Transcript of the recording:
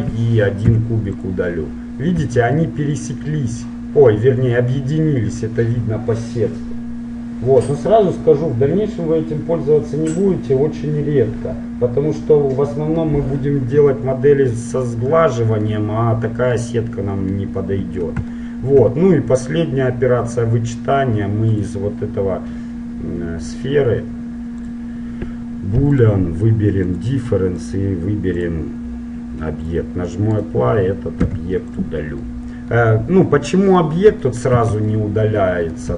и 1 кубик удалю. Видите, они пересеклись. Ой, вернее, объединились. Это видно по сетке. Вот, но сразу скажу, в дальнейшем вы этим пользоваться не будете, очень редко. Потому что в основном мы будем делать модели со сглаживанием, а такая сетка нам не подойдет. Вот, ну и последняя операция вычитания. Мы из вот этого сферы boolean выберем difference и выберем объект. Нажму apply, этот объект удалю. Ну, почему объект тут сразу не удаляется?